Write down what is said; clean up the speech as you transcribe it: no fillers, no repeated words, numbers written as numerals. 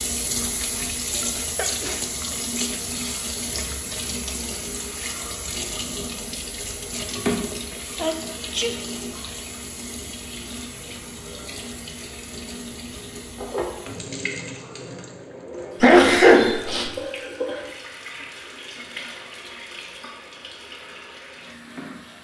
(no speech)